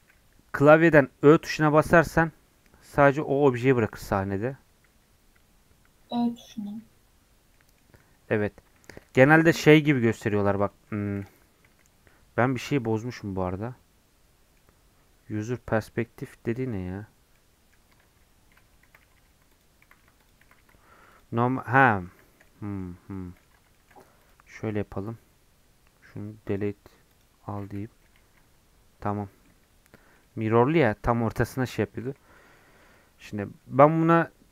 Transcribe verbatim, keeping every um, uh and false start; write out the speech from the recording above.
klavyeden Ö tuşuna basarsan sadece o objeyi bırakır sahnede. Ö tuşuna. Evet. Genelde şey gibi gösteriyorlar bak. Hmm. Ben bir şey bozmuşum bu arada. User perspektif dedi ne ya? Normal ha. Hmm, hmm. Şöyle yapalım. Şunu delete al deyip. Tamam. Mirrorlu ya, tam ortasına şey yapıyordu. Şimdi ben buna